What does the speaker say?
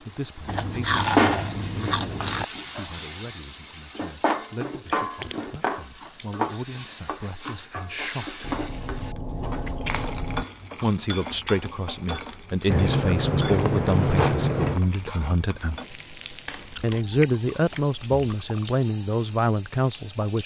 At this point, 8 who had already risen from their chairs, led the bishop onto the platform, while the audience sat breathless and shocked. Once he looked straight across at me, and in his face was all the dumb pathos of a wounded and hunted animal, and exerted the utmost boldness in blaming those violent counsels by which